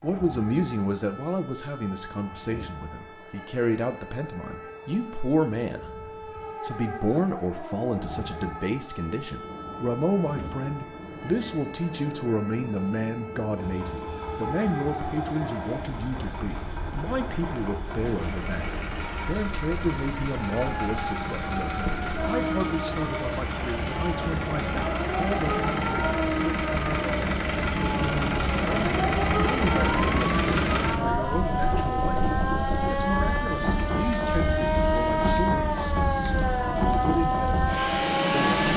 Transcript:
What was amusing was that while I was having this conversation with him, he carried out the pantomime. You poor man, to be born or fall into such a debased condition. Rameau, my friend, this will teach you to remain the man God made you, the man your patrons wanted you to be. My people were fairer than that. Their character made me a marvelous success in their company. I'd hardly started on my career when I turned my back on all the categories to slip somewhere else. Our own natural way. It's miraculous. These 10 figures were like so many sticks stuck into a wooden manifold.